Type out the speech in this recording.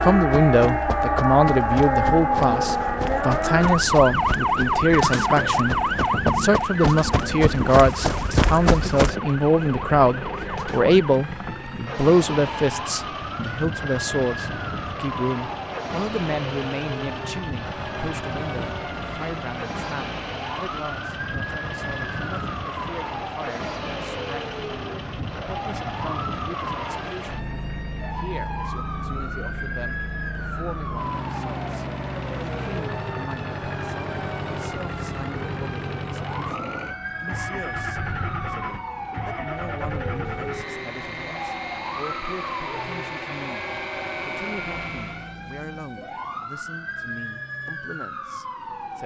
From the window, the commander reviewed the whole class. D'Artagnan saw, with interior satisfaction, that such of the musketeers and guards as found themselves involved in the crowd were able, with blows of their fists and the hilts of their swords, to keep room. One of the men who remained near the chimney approached the window with a firebrand in his hand. At a glance, D'Artagnan saw that nothing interfered with the fire that was so active. What must have come was witness of execution. Here was the opportunity offered them of performing one of themselves. The king might not himself sign the order for the execution. Messieurs, said he, let no one of you raise his head as he walks, or appear to pay attention to me. Continue walking. We are alone. Listen to me. Compliments.